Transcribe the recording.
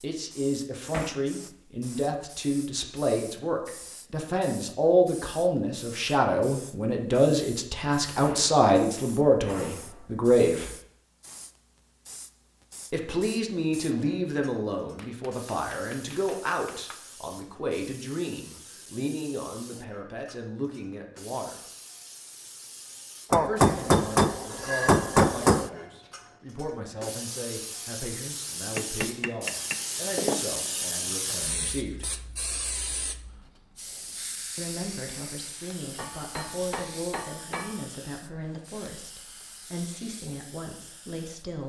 It is effrontery in death to display its work. It defends all the calmness of shadow when it does its task outside its laboratory, the grave. It pleased me to leave them alone before the fire and to go out on the quay to dream, leaning on the parapet and looking at the water. First thing I wanted was to call my brothers, report myself and say, have patience, and I will pay thee all. And I did so, and return received. He remembered how her screams brought a horde of wolves and hyenas about her in the forest, and ceasing at once, lay still